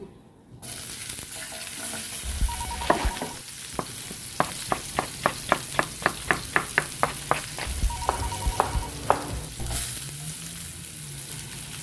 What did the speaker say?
(no speech)